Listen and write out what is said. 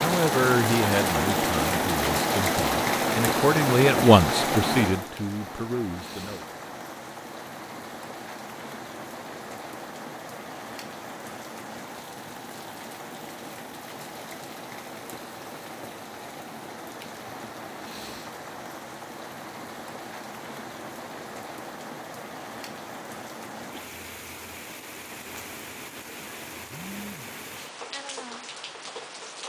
However, he had no time to waste in thought, and accordingly at once proceeded to peruse the note.